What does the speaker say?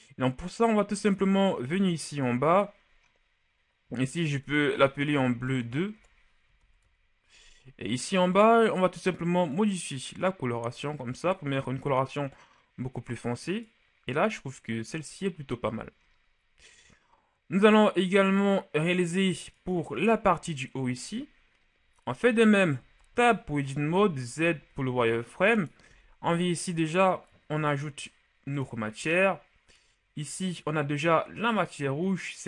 Et donc pour ça, on va tout simplement venir ici en bas. Ici, je peux l'appeler en bleu 2. Et ici en bas, on va tout simplement modifier la coloration comme ça pour mettre une coloration beaucoup plus foncée. Et là, je trouve que celle-ci est plutôt pas mal. Nous allons également réaliser pour la partie du haut ici. On fait de même, Tab pour Edit Mode, Z pour le wireframe. On vient ici déjà, on ajoute nos matières. Ici, on a déjà la matière rouge.